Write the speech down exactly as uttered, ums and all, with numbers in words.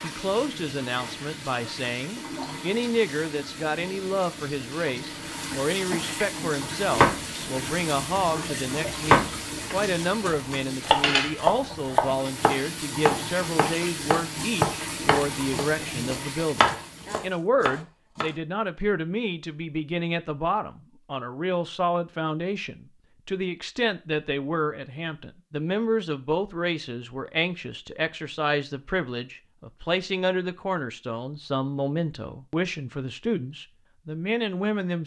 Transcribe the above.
He closed his announcement by saying, "Any nigger that's got any love for his race or any respect for himself will bring a hog to the next meeting." Quite a number of men in the community also volunteered to give several days' work each toward the erection of the building. In a word, they did not appear to me to be beginning at the bottom, on a real solid foundation, to the extent that they were at Hampton. The members of both races were anxious to exercise the privilege of placing under the cornerstone some memento, wishing for the students, the men and women themselves,